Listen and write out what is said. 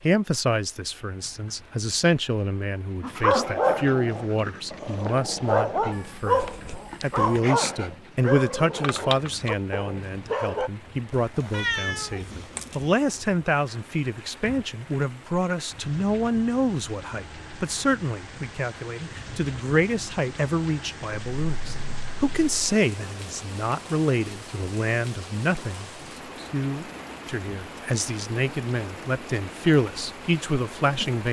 He emphasized this, for instance, as essential in a man who would face that fury of waters. He must not be afraid. At the wheel he stood, and with a touch of his father's hand now and then to help him, he brought the boat down safely. The last 10,000 feet of expansion would have brought us to no one knows what height, but certainly, we calculated, to the greatest height ever reached by a balloonist. Who can say that it is not related to the land of nothing to here, as these naked men leapt in fearless, each with a flashing